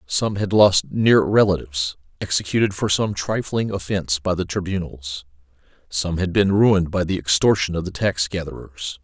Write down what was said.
Some had lost near relatives, executed for some trifling offense by the tribunals. Some had been ruined by the extortion of the tax gatherers.